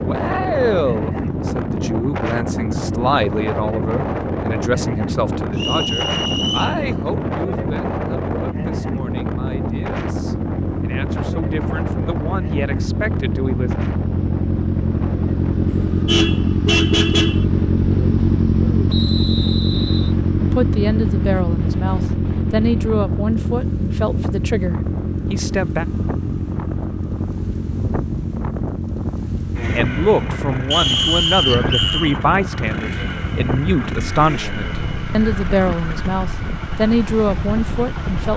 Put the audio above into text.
"Well," said the Jew, glancing slyly at Oliver, and addressing himself to the Dodger, "I hope you've had a good this morning, my dears." An answer so different from the one he had expected to elicit. Put the end of the barrel in his mouth. Then he drew up one foot and felt for the trigger. He stepped back and looked from one to another of the three bystanders in mute astonishment. End of the barrel in his mouth. Then he drew up one foot and felt